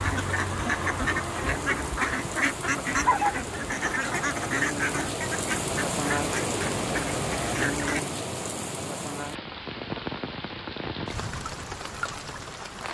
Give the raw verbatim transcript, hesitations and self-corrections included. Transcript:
(no speech)